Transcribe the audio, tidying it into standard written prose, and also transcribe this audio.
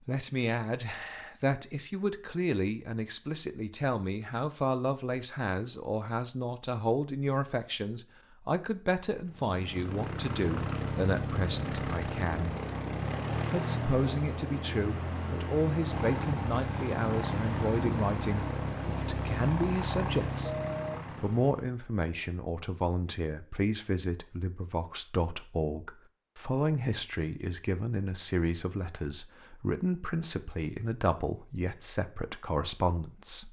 Let me add that if you would clearly and explicitly tell me how far Lovelace has or has not a hold in your affections, I could better advise you what to do than at present I can. But supposing it to be true that all his vacant nightly hours are employed in writing, what can be his subjects? For more information or to volunteer, please visit LibriVox.org. Following history is given in a series of letters, written principally in a double yet separate correspondence.